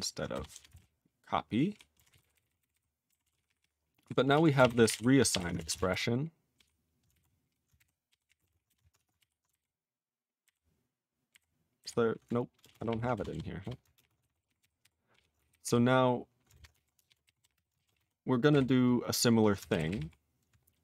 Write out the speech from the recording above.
instead of copy. But now we have this reassign expression. Is there? Nope, I don't have it in here. So now we're going to do a similar thing.